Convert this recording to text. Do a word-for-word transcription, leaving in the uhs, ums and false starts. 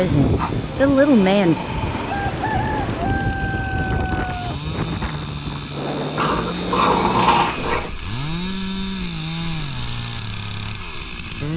The little man's...